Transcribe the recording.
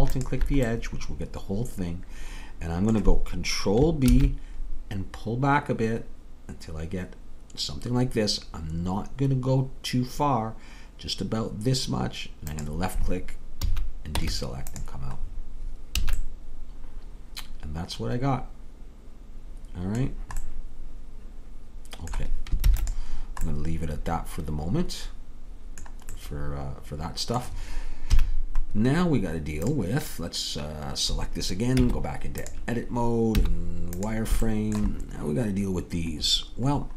and click the edge, which will get the whole thing. And I'm going to go Control B and pull back a bit until I get something like this. I'm not going to go too far, just about this much. And I'm going to left click and deselect and come out. And that's what I got. All right. Okay. I'm going to leave it at that for the moment for that stuff. Now we got to deal with, let's select this again, go back into edit mode and wireframe. Now we got to deal with these. Well,